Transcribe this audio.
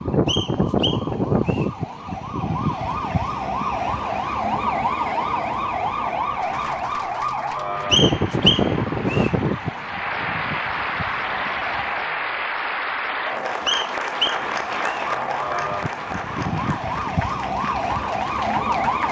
(no speech)